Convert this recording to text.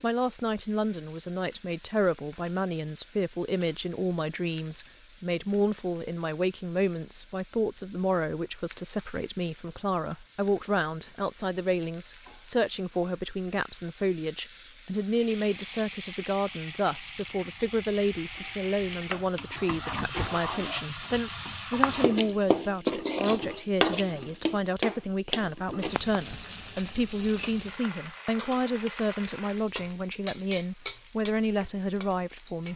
My last night in London was a night made terrible by Mannion's fearful image in all my dreams, made mournful in my waking moments by thoughts of the morrow which was to separate me from Clara. I walked round, outside the railings, searching for her between gaps in foliage, and had nearly made the circuit of the garden thus before the figure of a lady sitting alone under one of the trees attracted my attention. Then, without any more words about it, our object here today is to find out everything we can about Mr. Turner, and the people who have been to see him. I inquired of the servant at my lodging when she let me in, whether any letter had arrived for me.